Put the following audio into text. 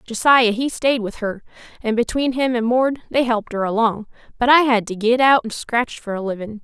Josiah, he stayed with her, and between him and Mord, they helped her along, but I had to get out and scratch for a living.